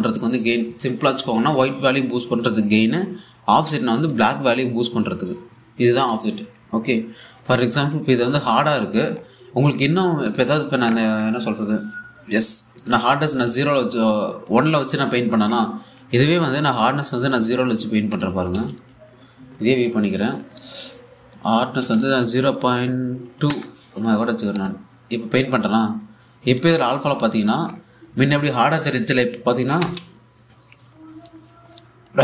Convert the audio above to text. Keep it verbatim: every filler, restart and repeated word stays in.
பண்ணுறதுக்கு வந்து கெயின் சிம்பிளாக வச்சுக்கோங்கன்னா ஒயிட் வேல்யூ பூஸ்ட் பண்ணுறதுக்கு கெயின், ஆஃப் செட்னா வந்து பிளாக் வேல்யூ பூஸ்ட் பண்ணுறதுக்கு, இதுதான் of set. Okay, for example இப்போ இது வந்து ஹார்டாக இருக்குது, உங்களுக்கு இன்னும் இப்போ ஏதாவது இப்போ நான் என்ன சொல்கிறது, எஸ் நான் ஹார்ட்னஸ் நான் ஜீரோவில் வச்சு ஒன்னில் வச்சு நான் பெயிண்ட் பண்ணேன்னா, இதுவே வந்து நான் ஹார்ட்னஸ் வந்து நான் ஜீரோவில் வச்சு பெயிண்ட் பண்ணுறேன் பாருங்கள். இதே வியூ பண்ணிக்கிறேன், ஹார்ட்னஸ் வந்து நான் ஜீரோ பாயிண்ட் டூ கூட வச்சுக்கிறேன் நான். இப்போ பெயிண்ட் பண்ணுறேன்னா இப்போ இதில் ஆல்ஃபாவில் பார்த்தீங்கன்னா முன்ன எப்படி ஹார்டாக தெரிஞ்சதில்லை, இப்போ பார்த்தீங்கன்னா